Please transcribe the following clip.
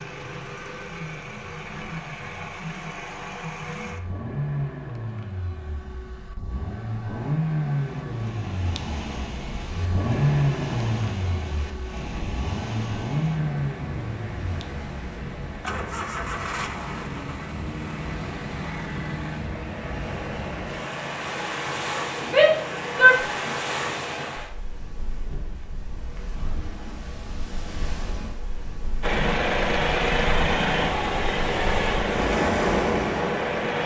(no speech)